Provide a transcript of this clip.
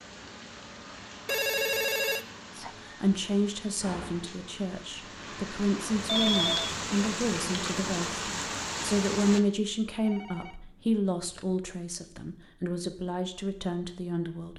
and changed herself into a church, the prince into a knight, and the horse into the wraith, so that when the magician came up, he lost all trace of them, and was obliged to return to the underworld